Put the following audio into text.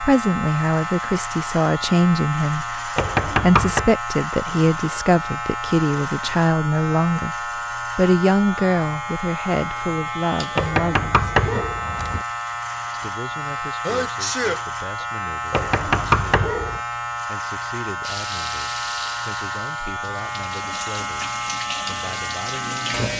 Presently, however, Christie saw a change in him, and suspected that he had discovered that Kitty was a child no longer, but a young girl with her head full of love and lovers. Division of his forces was the best maneuver during hostility, and succeeded admirably, since his own people outnumbered the slavers, and by dividing their men